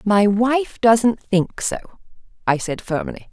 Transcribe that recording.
"My wife doesn't think so," I said firmly.